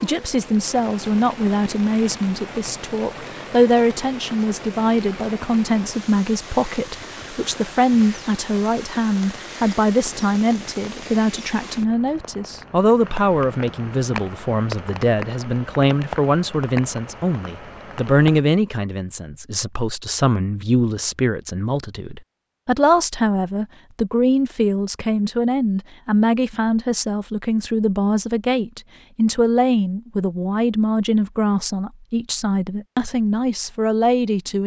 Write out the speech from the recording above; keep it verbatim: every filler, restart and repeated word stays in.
The gypsies themselves were not without amazement at this talk, though their attention was divided by the contents of Maggie's pocket, which the friend at her right hand had by this time emptied without attracting her notice. Although the power of making visible the forms of the dead has been claimed for one sort of incense only, the burning of any kind of incense is supposed to summon viewless spirits in multitude. At last, however, the green fields came to an end, and Maggie found herself looking through the bars of a gate into a lane with a wide margin of grass on each side of it. Nothing nice for a lady to